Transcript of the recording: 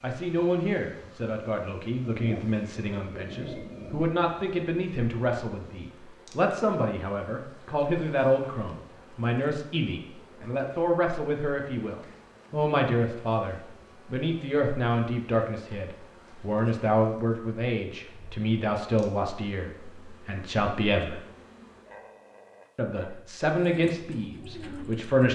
"I see no one here," said Utgard Loki, looking at the men sitting on the benches, "who would not think it beneath him to wrestle with thee. Let somebody, however, call hither that old crone, my nurse Elli, and let Thor wrestle with her if he will. O my dearest father, beneath the earth now in deep darkness hid, worn as thou wert with age, to me thou still wast dear, and shalt be ever." Of the 7 against Thebes, which furnished